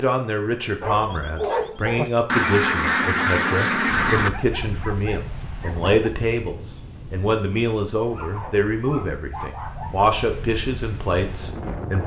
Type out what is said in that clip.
on their richer comrades, bringing up the dishes, etc., from the kitchen for meals, and lay the tables. And when the meal is over, they remove everything, wash up dishes and plates, and